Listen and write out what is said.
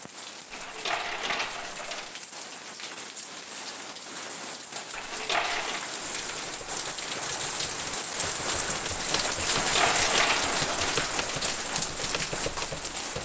(no speech)